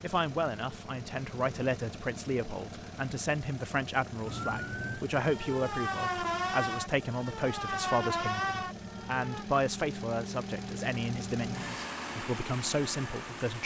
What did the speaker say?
If I am well enough, I intend to write a letter to Prince Leopold, and to send him the French Admiral's flag, which I hope he will approve of, as it was taken on the coast of his father's kingdom, and by as faithful a subject as any in his dominions. It will become so simple that a